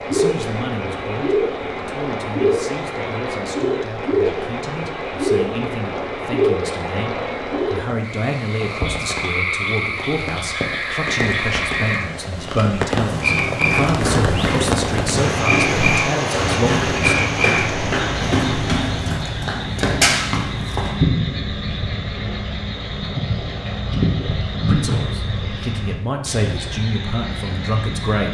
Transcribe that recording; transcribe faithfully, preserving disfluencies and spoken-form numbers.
As soon as the money was brought, the tour attendant seized the bills and stalked out without printing it or saying anything like "Thank you, Mister Man," and hurried diagonally across the square toward the courthouse, clutching the precious banknotes in his bony talons. Father saw him cross the street so fast that the tails of his long coat might save his junior partner from the drunkard's grave.